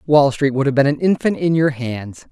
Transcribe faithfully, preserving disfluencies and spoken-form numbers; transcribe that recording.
Wall Street would have been an infant in your hands.